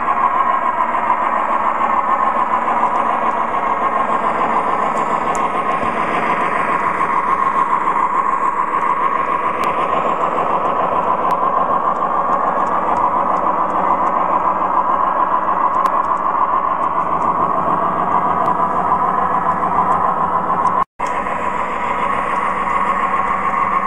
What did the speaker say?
(no speech)